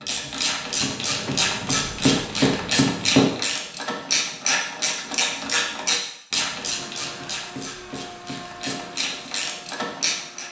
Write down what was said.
(no speech)